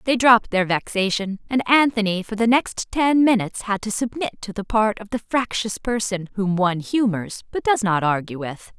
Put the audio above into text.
They dropped their vexation, and Anthony for the next 10 minutes had to submit to the part of the fractious person whom one humors but does not argue with.